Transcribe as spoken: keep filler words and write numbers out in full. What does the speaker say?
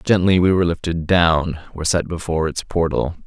Gently we were lifted down, were set before its portal.